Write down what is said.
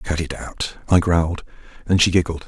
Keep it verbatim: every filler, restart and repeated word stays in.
"Cut it out," I growled. Then she giggled.